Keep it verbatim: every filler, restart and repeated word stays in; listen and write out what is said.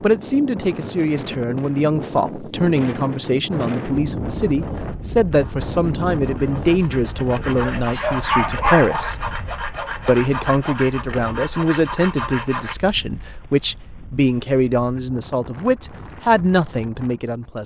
But it seemed to take a serious turn when the young fop, turning the conversation on the police of the city, said that for some time it had been dangerous to walk alone at night through the streets of Paris. But he had congregated around us and was attentive to the discussion, which, being carried on in the salt of wit, had nothing to make it unpleasant.